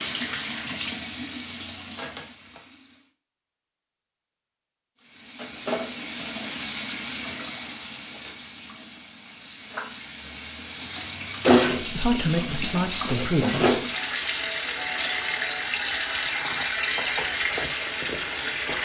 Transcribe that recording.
If I can make the slightest improvement,